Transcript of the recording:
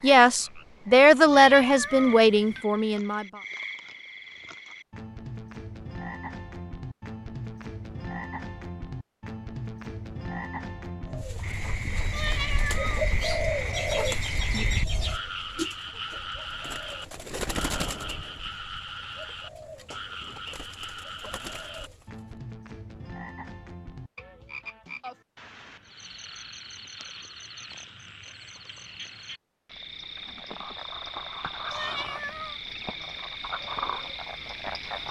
Yes, there the letter has been waiting for me in my box.